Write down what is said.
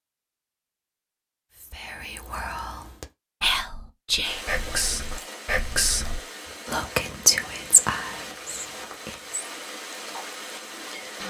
Fairy World LJX. Look into its eyes.